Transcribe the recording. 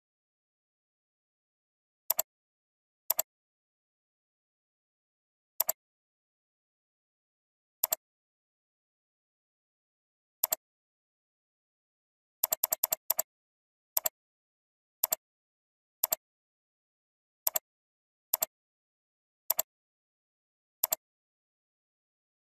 (no speech)